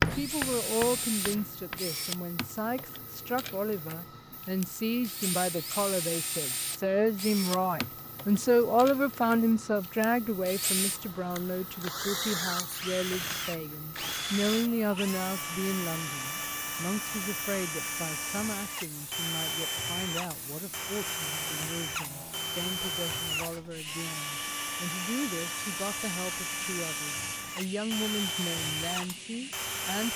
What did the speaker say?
People were all convinced of this, and when Sikes struck Oliver and seized him by the collar, they said, "Serves him right." And so Oliver found himself dragged away from Mr. Brownlow to the filthy house where lived Fagin, knowing the other now to be in London. Monks was afraid that by some accident he might yet find out what a fortune had been moved him, gain possession of Oliver again. And to do this he got the help of 2 others, a young woman's name Nancy, and